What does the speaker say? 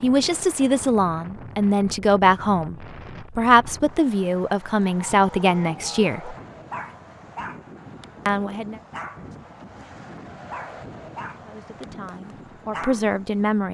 He wishes to see the salon and then to go back home, perhaps with the view of coming south again next year. And what had never proposed at the time or preserved in memory.